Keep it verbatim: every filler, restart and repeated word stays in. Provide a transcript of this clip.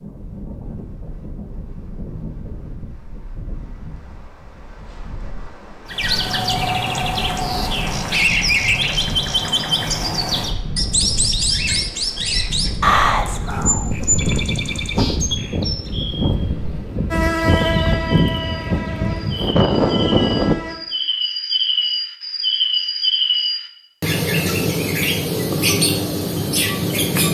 (no speech)